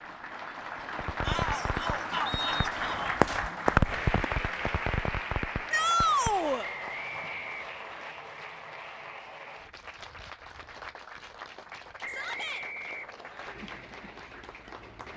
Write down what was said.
No! Stop it!